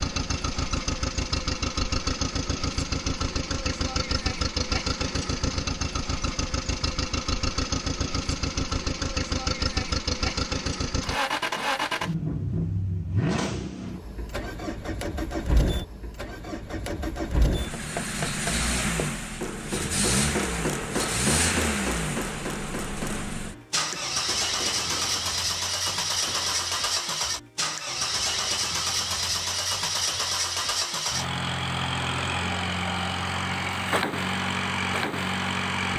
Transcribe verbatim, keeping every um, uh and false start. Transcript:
(no speech)